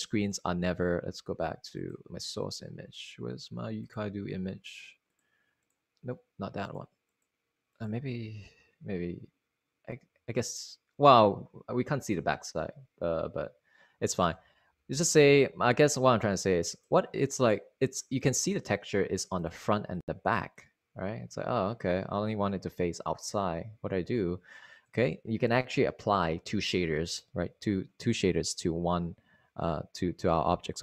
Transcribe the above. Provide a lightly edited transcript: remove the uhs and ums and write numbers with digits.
screens are never, let's go back to my source image. Where's my Yukaidou image? Nope, not that one. Maybe I guess, wow, we can't see the backside, but it's fine. You just say, I guess what I'm trying to say is, what it's like, you can see the texture is on the front and the back, right? It's like, oh, okay, I only want it to face outside. What do I do? Okay, you can actually apply two shaders, right? Two shaders to one, to our object.